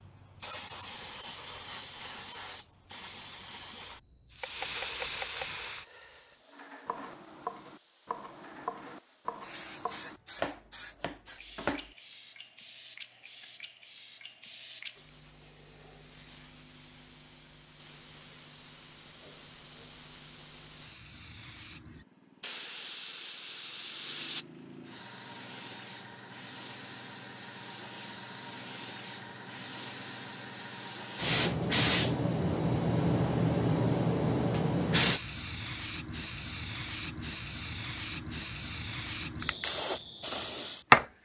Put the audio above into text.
(no speech)